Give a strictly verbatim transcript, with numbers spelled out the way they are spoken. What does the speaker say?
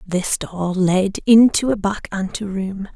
This door led into a back anteroom,